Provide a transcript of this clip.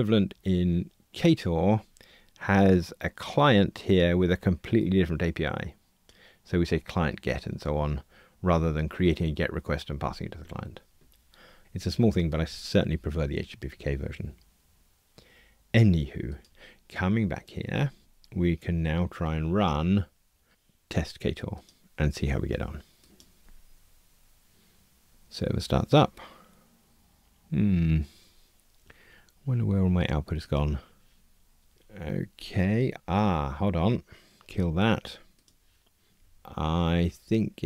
equivalent in Ktor has a client here with a completely different API. So we say client get and so on, rather than creating a GET request and passing it to the client. It's a small thing, but I certainly prefer the HTTPK version. Anywho, coming back here, we can now try and run test Ktor and see how we get on. Server starts up. Wonder where all my output has gone. Okay, hold on, kill that. I think